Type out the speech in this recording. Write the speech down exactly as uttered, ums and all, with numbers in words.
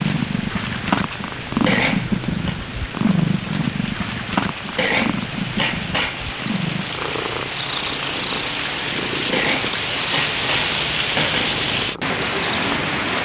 (no speech)